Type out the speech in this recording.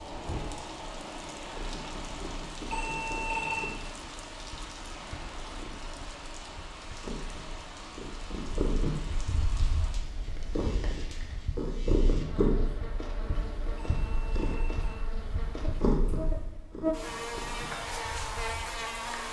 (no speech)